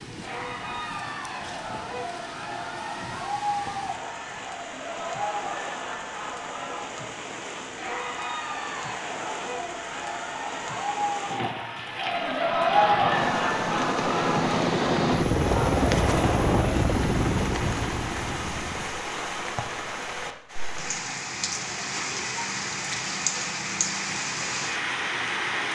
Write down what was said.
(no speech)